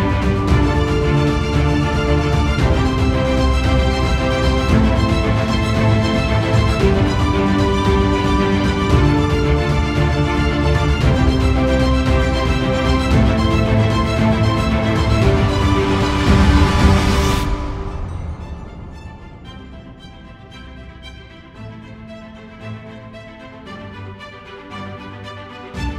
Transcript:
(no speech)